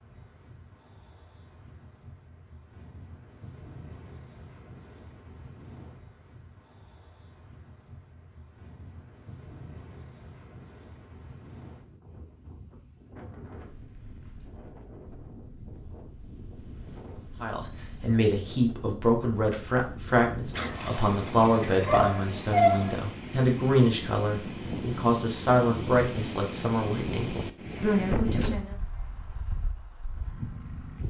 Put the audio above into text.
Piles, and made a heap of broken red fragments upon the flower bed by my study window. It had a greenish color, and caused a silent brightness like summer lightning. Bruno, who took Nona?